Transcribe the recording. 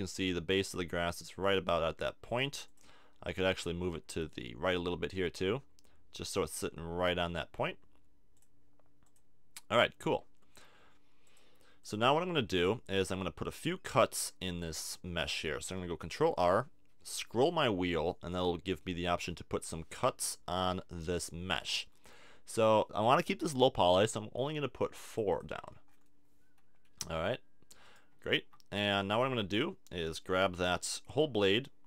You can see the base of the grass is right about at that point. I could actually move it to the right a little bit here too, just so it's sitting right on that point. Alright, cool. So now what I'm going to do is I'm going to put a few cuts in this mesh here. So I'm going to go Control R, scroll my wheel, and that'll give me the option to put some cuts on this mesh. So I want to keep this low poly, so I'm only going to put 4 down. Alright, great. And now what I'm going to do is grab that whole blade,